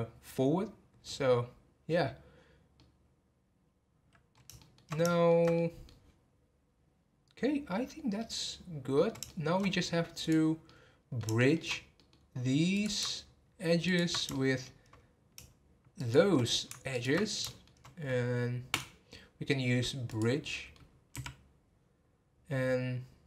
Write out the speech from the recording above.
forward. So yeah. Now, okay, I think that's good. Now we just have to bridge these edges with those edges, and we can use bridge, and